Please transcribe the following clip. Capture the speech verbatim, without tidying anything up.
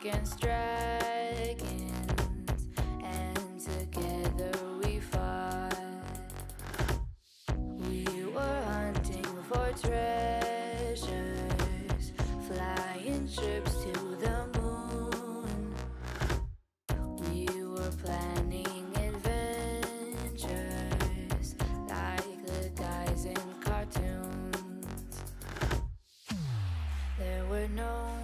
against dragons, and together we fought. We were hunting for treasures, flying ships to the moon. We were planning adventures like the guys in cartoons. There were no